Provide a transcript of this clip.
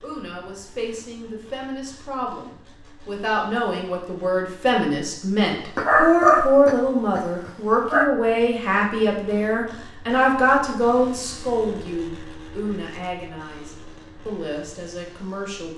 Una was facing the feminist problem without knowing what the word feminist meant. Poor little mother, working away happy up there, and I've got to go and scold you, Una agonized. The list as a commercial